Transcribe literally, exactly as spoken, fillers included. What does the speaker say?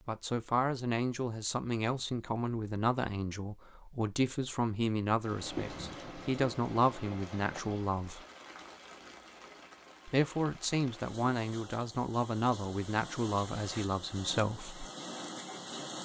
But so far as an angel has something else in common with another angel, or differs from him in other respects, he does not love him with natural love. Therefore it seems that one angel does not love another with natural love as he loves himself.